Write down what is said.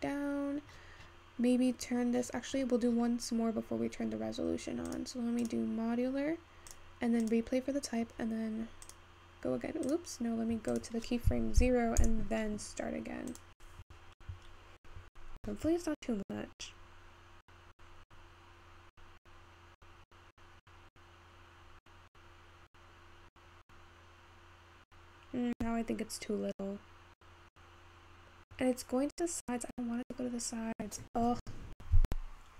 down. Maybe turn this, actually we'll do once more before we turn the resolution on. So let me do modular and then replay for the type and then go again. Oops, no, let me go to the keyframe 0 and then start again. Hopefully it's not too much. Now I think it's too little. And it's going to the sides. I don't want it to go to the sides. Ugh.